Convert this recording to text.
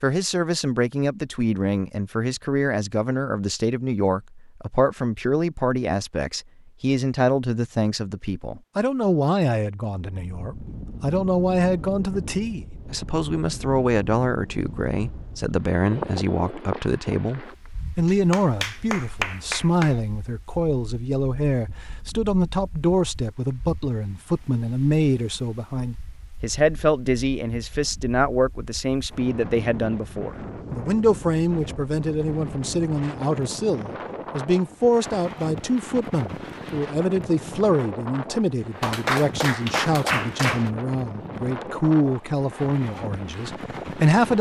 For his service in breaking up the Tweed Ring and for his career as governor of the state of New York, apart from purely party aspects, he is entitled to the thanks of the people. I don't know why I had gone to New York. I don't know why I had gone to the tea. I suppose we must throw away $1 or $2, Gray, said the Baron as he walked up to the table. And Leonora, beautiful and smiling with her coils of yellow hair, stood on the top doorstep with a butler and footman and a maid or so behind. His head felt dizzy and his fists did not work with the same speed that they had done before. The window frame, which prevented anyone from sitting on the outer sill, was being forced out by 2 footmen, who were evidently flurried and intimidated by the directions and shouts of the gentlemen around, great cool California oranges, and half a